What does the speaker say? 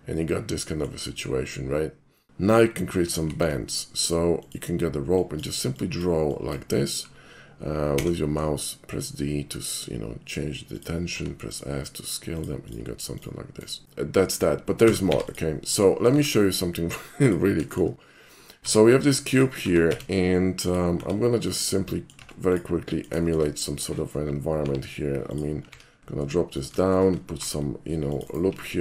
and you got this kind of a situation, right? Now you can create some bands. So you can get the rope and just simply draw like this. With your mouse, press D to, change the tension, press S to scale them, and you got something like this. That's that, but there's more, okay? So let me show you something really cool. So we have this cube here, and I'm gonna just simply, very quickly emulate some sort of an environment here. I mean, I'm gonna drop this down, put some, loop here.